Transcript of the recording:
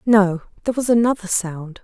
No, there was another sound.